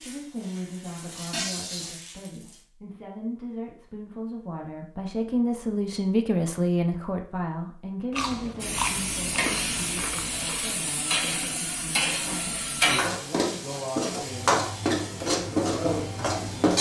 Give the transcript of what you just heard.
7 dessertspoonfuls of water by shaking the solution vigorously in a quart vial and giving a dessertspoonful